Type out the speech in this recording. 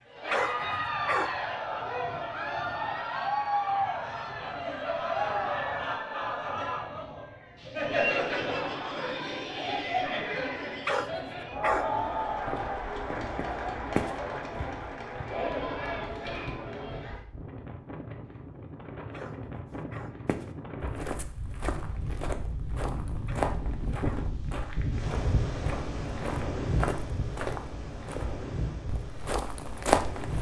(no speech)